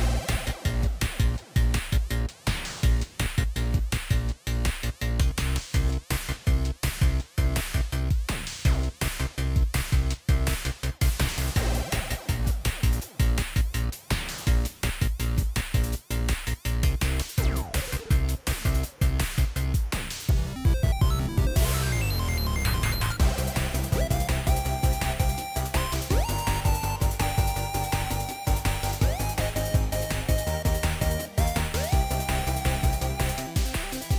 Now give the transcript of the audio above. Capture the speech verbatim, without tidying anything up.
(no speech)